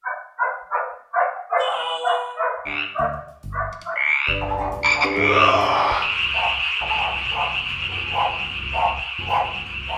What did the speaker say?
(no speech)